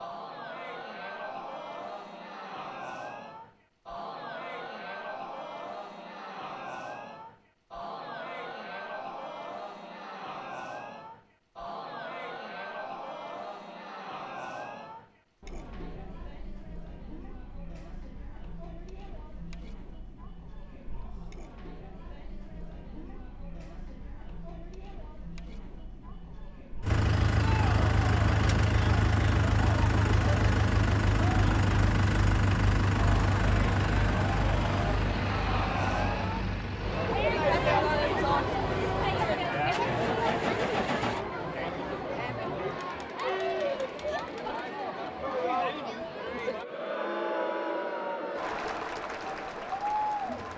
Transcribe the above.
(no speech)